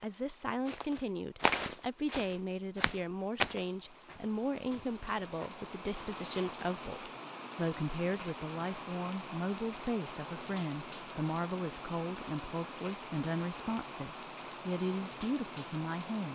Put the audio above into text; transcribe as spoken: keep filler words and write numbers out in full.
As this silence continued, every day made it appear more strange and more incompatible with the disposition of both. Though compared with the life-warm, mobile face of a friend, the marble is cold and pulseless and unresponsive, yet it is beautiful to my hand.